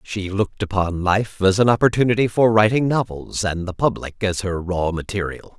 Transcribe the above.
She looked upon life as an opportunity for writing novels and the public as her raw material.